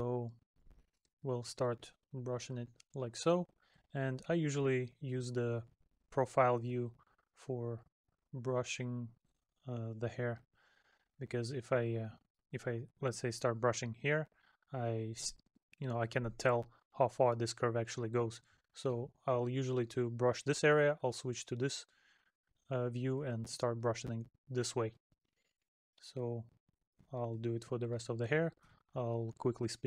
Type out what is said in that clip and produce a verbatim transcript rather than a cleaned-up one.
So we'll start brushing it like so. And I usually use the profile view for brushing uh, the hair, because if I uh, if I let's say start brushing here, I you know I cannot tell how far this curve actually goes. So I'll usually, to brush this area, I'll switch to this uh, view and start brushing this way. So I'll do it for the rest of the hair. I'll quickly speed